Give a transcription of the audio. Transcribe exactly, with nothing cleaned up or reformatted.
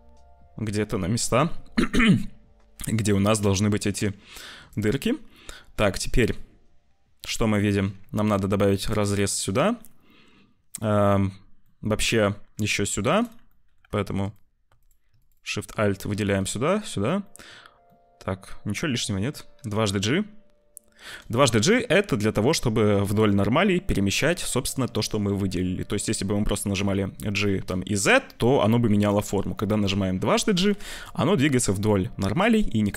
где-то на места, где у нас должны быть эти дырки. Так, теперь, что мы видим? Нам надо добавить разрез сюда. Эм, вообще еще сюда. Поэтому Shift-Alt выделяем сюда, сюда. Так, ничего лишнего нет. Дважды G. Дважды G это для того, чтобы вдоль нормалей перемещать, собственно, то, что мы выделили. То есть, если бы мы просто нажимали G там, и Z, то оно бы меняло форму. Когда нажимаем дважды G, оно двигается вдоль нормалей и никак